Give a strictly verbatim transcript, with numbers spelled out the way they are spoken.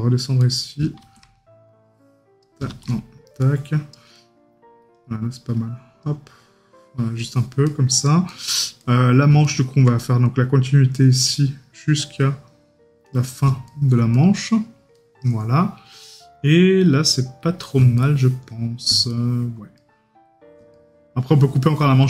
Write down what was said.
On va redescendre ici. Tac, non, tac. Voilà, c'est pas mal. Hop. Voilà, juste un peu comme ça. Euh, la manche, du coup, on va faire donc la continuité ici jusqu'à la fin de la manche. Voilà. Et là, c'est pas trop mal, je pense. Euh, ouais. Après, on peut couper encore la manche